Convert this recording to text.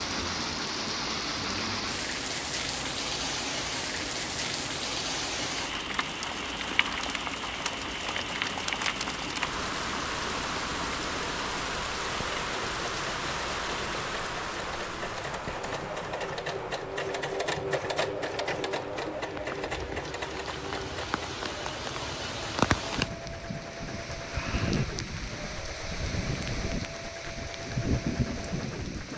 (no speech)